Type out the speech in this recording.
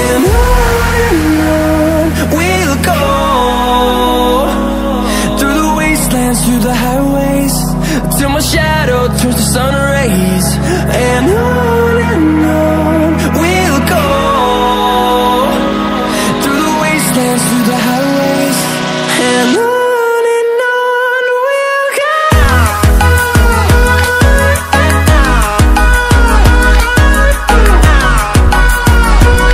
And on we'll go, through the wastelands, through the highways, till my shadow turns to sun rays. And on we'll go, through the wastelands, through the highways, and on.